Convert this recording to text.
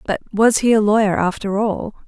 But was he a lawyer after all?